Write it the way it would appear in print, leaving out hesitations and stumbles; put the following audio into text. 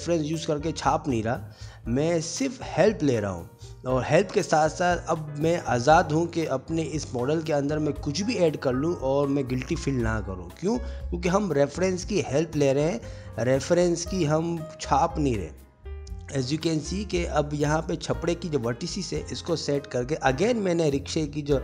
Reference use करके छाप नहीं रहा, मैं सिर्फ हेल्प ले रहा हूँ और हेल्प के साथ साथ अब मैं आज़ाद हूँ कि अपने इस मॉडल के अंदर मैं कुछ भी ऐड कर लूँ और मैं गिल्टी फील ना करूँ। क्यों? क्योंकि हम रेफरेंस की हेल्प ले रहे हैं, रेफरेंस की हम छाप नहीं रहे। एज यू कैन सी कि अब यहाँ पे छपड़े की जो वर्टिसेस है इसको सेट करके अगेन मैंने रिक्शे की जो